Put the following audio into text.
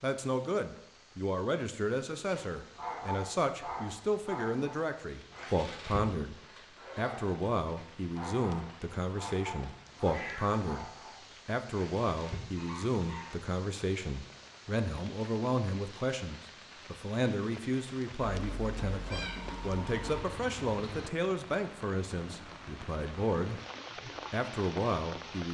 That's no good. You are registered as assessor, and as such, you still figure in the directory. Falk pondered. After a while, he resumed the conversation. Falk pondered. After a while, he resumed the conversation. Rehnhelm overwhelmed him with questions. The philanderer refused to reply before 10 o'clock. One takes up a fresh loan at the Taylor's Bank, for instance, replied Borg. After a while, he